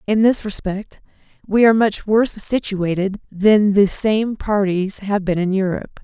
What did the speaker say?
In this respect, we are much worse situated than the same parties have been in Europe.